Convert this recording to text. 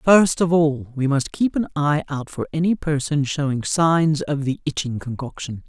First of all, we must keep an eye out for any person showing signs of the itching concoction.